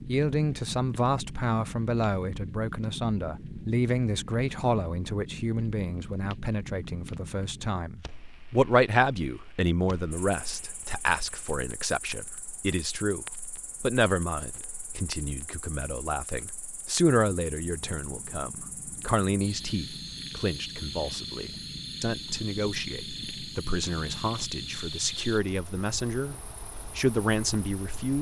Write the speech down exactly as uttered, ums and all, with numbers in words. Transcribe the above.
Yielding to some vast power from below, it had broken asunder, leaving this great hollow into which human beings were now penetrating for the first time. What right have you, any more than the rest, to ask for an exception? It is true. But never mind, continued Cucumetto, laughing. Sooner or later your turn will come. Carlini's teeth clenched convulsively. Sent to negotiate. The prisoner is hostage for the security of the messenger. Should the ransom be refused,